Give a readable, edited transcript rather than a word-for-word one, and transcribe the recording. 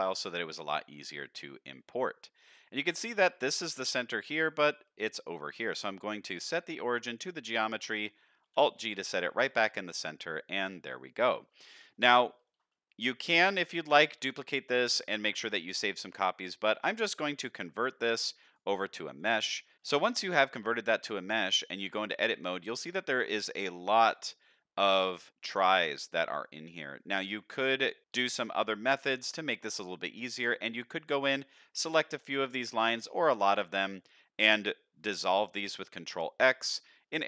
file so that it was a lot easier to import. And you can see that this is the center here, but it's over here. So I'm going to set the origin to the geometry, Alt-G to set it right back in the center, and there we go. Now, you can, if you'd like, duplicate this and make sure that you save some copies, but I'm just going to convert this over to a mesh. So once you have converted that to a mesh and you go into edit mode, you'll see that there is a lot of tries that are in here. Now you could do some other methods to make this a little bit easier, and you could go in, select a few of these lines or a lot of them, and dissolve these with Control X. In